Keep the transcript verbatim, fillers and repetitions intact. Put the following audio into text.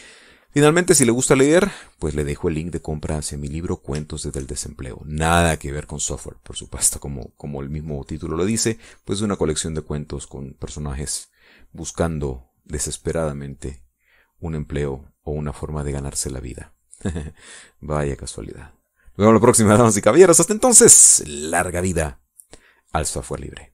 Finalmente, si le gusta leer, pues le dejo el link de compra hacia mi libro Cuentos desde el Desempleo. Nada que ver con software, por supuesto, como, como el mismo título lo dice, pues una colección de cuentos con personajes buscando desesperadamente un empleo o una forma de ganarse la vida. Vaya casualidad. Nos vemos la próxima, damas y caballeros. Hasta entonces, larga vida al software libre.